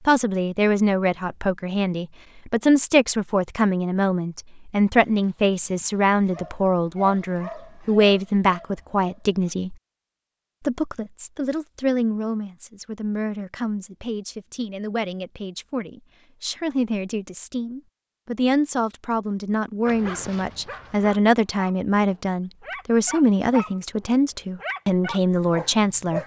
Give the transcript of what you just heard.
Possibly there was no red-hot poker handy, but some sticks were forthcoming in a moment, and threatening faces surrounded the poor old wanderer, who waved them back with quiet dignity. The booklets, the little thrilling romances where the murder comes at page 15 and the wedding at page 40, surely they are due to steam. But the unsolved problem did not worry me so much as at another time it might have done. There were so many other things to attend to. Then came the Lord Chancellor.